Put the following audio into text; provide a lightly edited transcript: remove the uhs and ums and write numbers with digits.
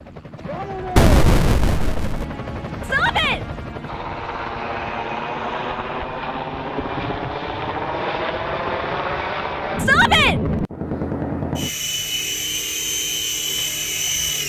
Stop it! Stop it!